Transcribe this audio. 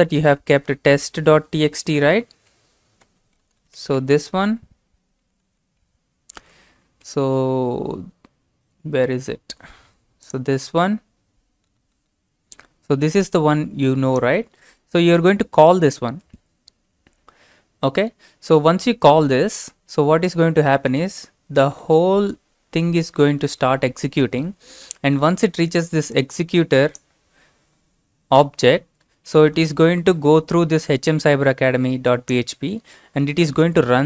that you have kept a test.txt, right? So this one. So where is it? So this one. So this is the one, you know, right? So you're going to call this one. Okay, so once you call this, so what is going to happen is the whole thing is going to start executing, and once it reaches this executor object, so it is going to go through this hmcyberacademy.php and it is going to run